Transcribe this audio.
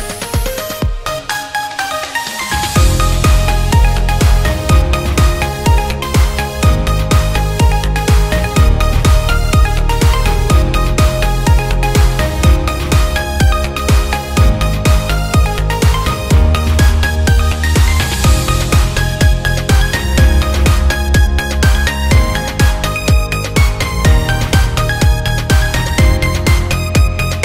(no speech)